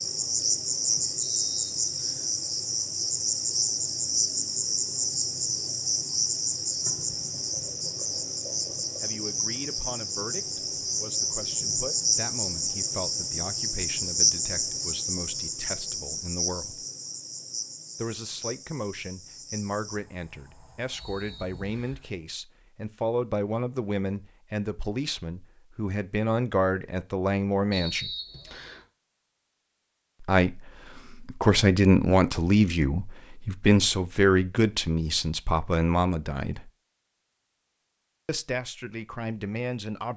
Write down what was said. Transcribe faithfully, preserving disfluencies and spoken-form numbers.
Have you agreed upon a verdict? Was the question put. That moment he felt that the occupation of a detective was the most detestable in the world. There was a slight commotion, and Margaret entered, escorted by Raymond Case, and followed by one of the women and the policeman who had been on guard at the Langmore mansion. I, of course I didn't want to leave you. You've been so very good to me since Papa and Mama died. This dastardly crime demands an